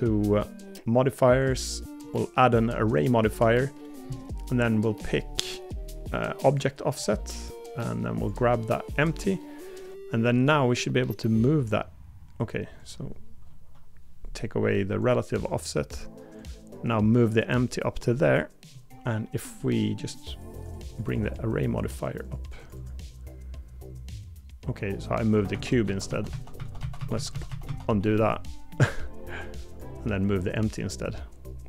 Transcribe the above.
to modifiers, we'll add an array modifier, and then we'll pick object offset, and then we'll grab that empty, and then now we should be able to move that. Okay, so take away the relative offset, now move the empty up to there, and if we just bring the array modifier up. Okay, so I moved the cube instead. Let's undo that and then move the empty instead.